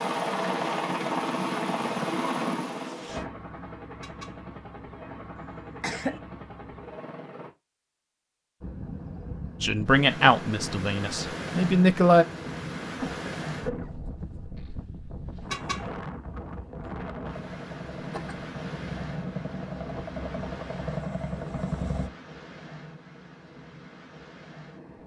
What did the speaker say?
Shouldn't bring it out, Mr. Venus. Maybe Nikolai.